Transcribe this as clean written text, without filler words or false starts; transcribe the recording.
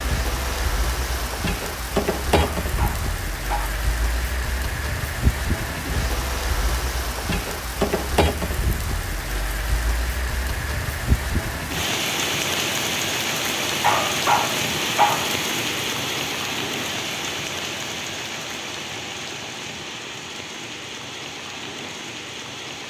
(no speech)